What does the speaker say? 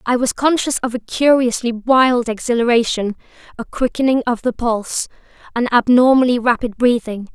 I was conscious of a curiously wild exhilaration, a quickening of the pulse, an abnormally rapid breathing,